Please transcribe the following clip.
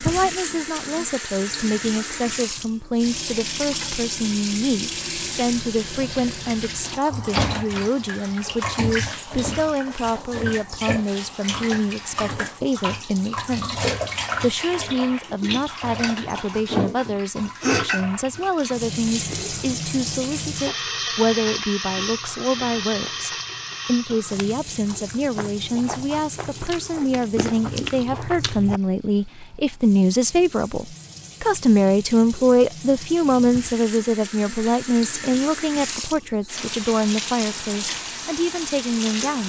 Politeness is not less opposed to making excessive complaints to the first person you meet, than to the frequent and extravagant eulogiums which you bestow improperly upon those from whom you expect a favor in return. The surest means of not having the approbation of others in actions as well as other things is to solicit it, whether it be by looks or by words. In case of the absence of near relations, we ask the person we are visiting if they have heard from them lately, if the news is favorable. Customary to employ the few moments of a visit of mere politeness in looking at the portraits which adorn the fireplace, and even taking them down